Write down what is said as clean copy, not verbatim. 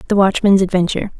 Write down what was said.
The Watchman's Adventure.